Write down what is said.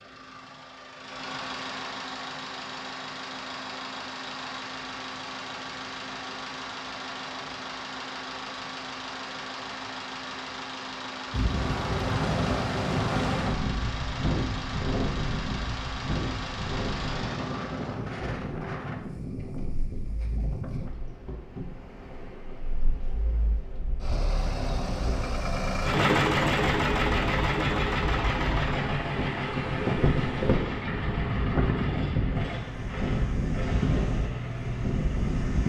(no speech)